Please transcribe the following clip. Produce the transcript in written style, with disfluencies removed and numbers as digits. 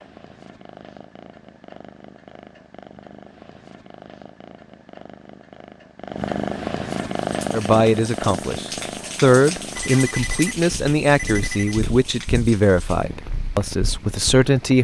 Whereby it is accomplished. Third, in the completeness and the accuracy with which it can be verified. With a certainty